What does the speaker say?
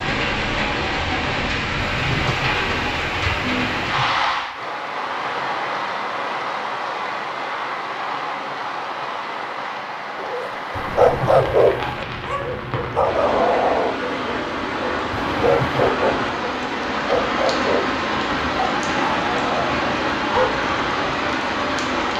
(no speech)